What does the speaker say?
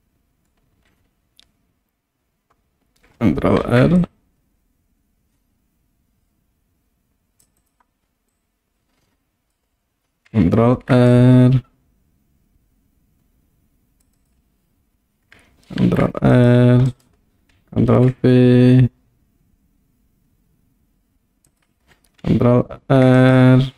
Entrada R. Control R. Control R. Control P. Control R.